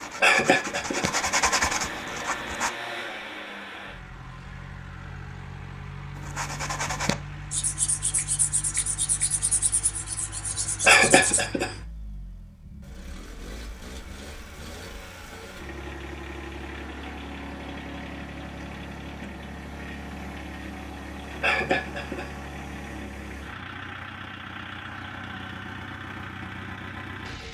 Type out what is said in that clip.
(no speech)